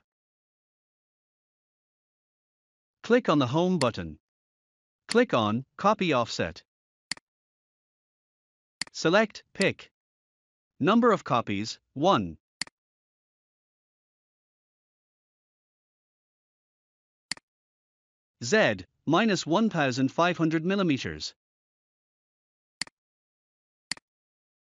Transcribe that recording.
Click on the Home button. Click on Copy Offset. Select Pick. Number of copies, 1. Z, minus 1500 mm.